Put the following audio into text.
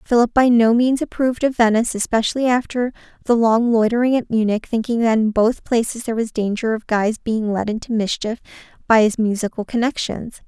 Philip by no means approved of Venice, especially after the long loitering at Munich, thinking that in both places there was danger of Guy's being led into mischief by his musical connections.